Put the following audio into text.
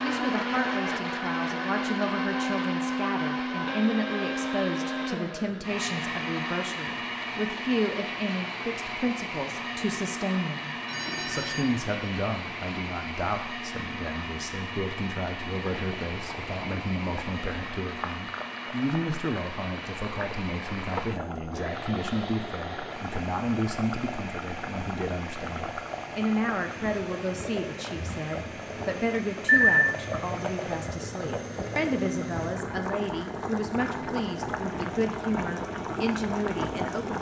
These were the heart-wasting trials of watching over her children scattered and imminently exposed to the temptations of the adversary, with few, if any, fixed principles to sustain them. "Such things have been done, I do not doubt," said Ned enviously, who had contrived to avert her face without making emotion apparent to her friend. Even Mr. Lowe found it difficult to make him comprehend the exact condition of the affair, and could not induce him to be comforted when he did understand it. "In an hour Freddy will go see," the chief said, "but better give 2 hours for all to be fast asleep." A friend of Isabella's, a lady, who was much pleased with the good humour, ingenuity, and open